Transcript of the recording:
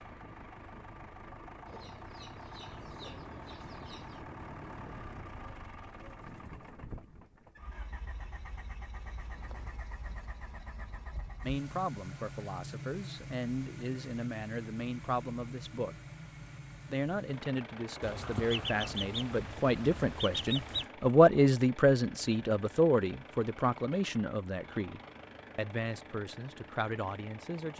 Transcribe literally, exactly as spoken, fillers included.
Main problem for philosophers, and is in a manner the main problem of this book. They are not intended to discuss the very fascinating but quite different question of what is the present seat of authority for the proclamation of that creed. Advanced persons to crowded audiences are